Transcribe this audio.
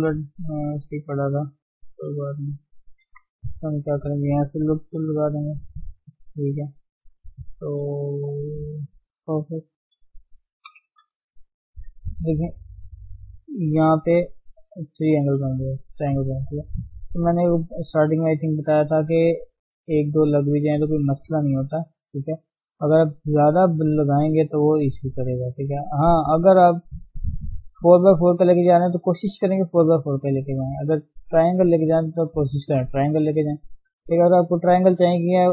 ऐसे ही पड़ा था, कोई बात नहीं। तो हम क्या करेंगे, यहाँ से लुक टूल लगा देंगे, ठीक है। तो परफेक्ट, देखिए यहाँ पे 3 एंगल बन गया, ट्रायंगल बन गया। तो मैंने स्टार्टिंग में आई थिंक बताया था कि 1-2 लग भी जाए तो कोई मसला नहीं होता, ठीक है। अगर आप ज़्यादा लगाएंगे तो वो इशू करेगा, ठीक है। हाँ, अगर आप 4x4 का लेके जा रहे हैं तो कोशिश करेंगे 4x4 का लेके जाएं। अगर ट्रायंगल लेके जाएं तो कोशिश करें ट्रायंगल लेके जाएं। ठीक है, अगर आपको ट्रायंगल चाहिए